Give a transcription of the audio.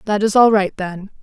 That is all right then.